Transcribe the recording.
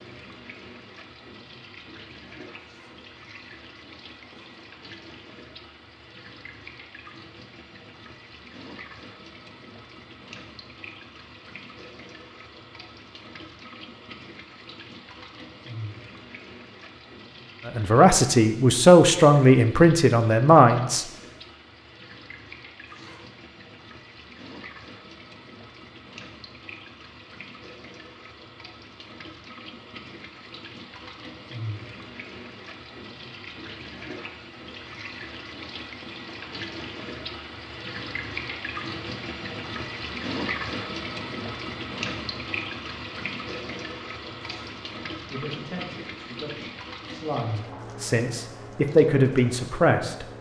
And veracity was so strongly imprinted on their minds. Since, if they could have been suppressed,